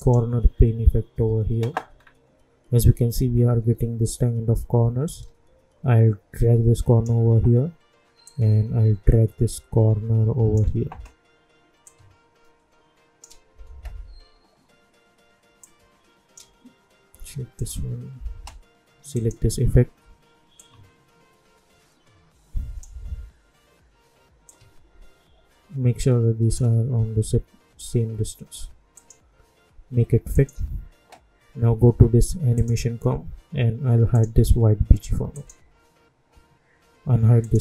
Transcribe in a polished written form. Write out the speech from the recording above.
corner pane effect over here. As we can see, we are getting this kind of corners. I'll drag this corner over here and I'll drag this corner over here. Check this one, select this effect, make sure that these are on the same distance, make it fit. Now go to this animation comp and I'll hide this white BG for now, unhide this